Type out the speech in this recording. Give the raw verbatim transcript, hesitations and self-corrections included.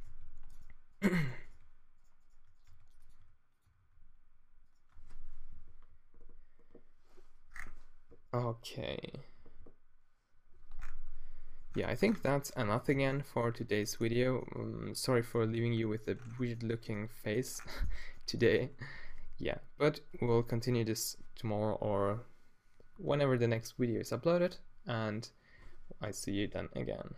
Okay. Yeah, I think that's enough again for today's video. Um, sorry for leaving you with a weird looking face today. Yeah, but we'll continue this tomorrow or whenever the next video is uploaded, and I see you then again.